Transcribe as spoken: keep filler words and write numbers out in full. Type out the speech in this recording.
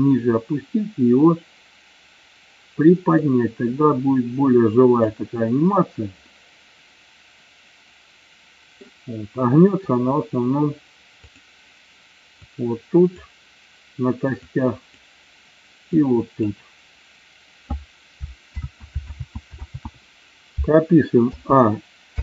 ниже опустить и его приподнять. Тогда будет более живая такая анимация. Вот. А гнется она в основном вот тут на костях и вот тут. Прописываем А